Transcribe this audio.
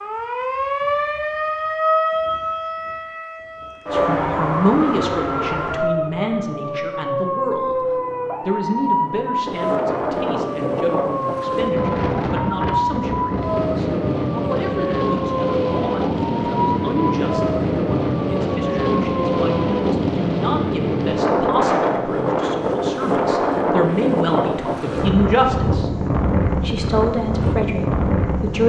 For a harmonious relation between man's nature and the world. There is need of better standards of taste and judgment of expenditure, but not of sumptuary ones. But whatever there is to the law and becomes unjust when its distributions by rules do not give the best possible approach to social service, there may well be talk of injustice. She stole down to Frederick, who